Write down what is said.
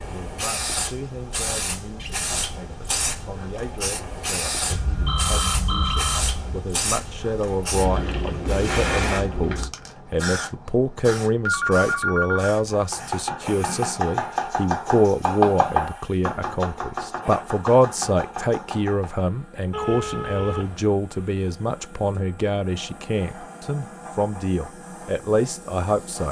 Tùy theo cho những trường hợp này là còn the address with as much shadow of right on David and Naples, and if the poor king remonstrates or allows us to secure Sicily, he will call it war and declare a conquest. But for God's sake, take care of him, and caution our little Jewel to be as much upon her guard as she can. From Deal. At least, I hope so.